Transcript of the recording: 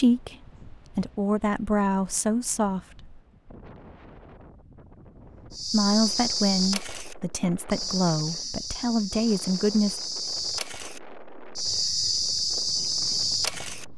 cheek, and o'er that brow so soft. Smiles that win, the tints that glow, that tell of days and goodness.